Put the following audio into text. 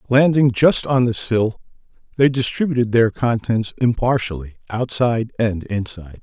Landing just on the sill, they distributed their contents impartially, outside and inside.